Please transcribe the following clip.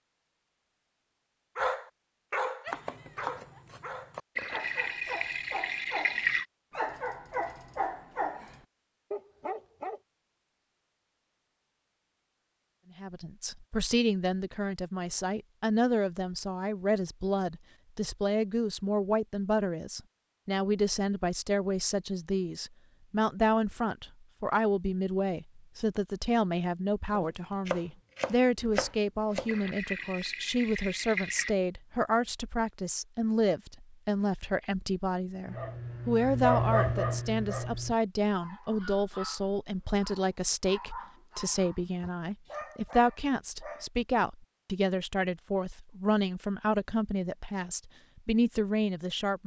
Inhabitants. Proceeding then the current of my sight, another of them saw I, red as blood, display a goose more white than butter is. Now we descend by stairways such as these. Mount thou in front, for I will be midway, so that the tail may have no power to harm thee. There to escape all human intercourse she with her servants stayed, her arts to practise, and lived, and left her empty body there. Whoe'er thou art that standest upside down, O doleful soul, implanted like a stake, to say began I, if thou canst, speak out. Together started forth, running from out a company that passed, beneath the rein of the sharp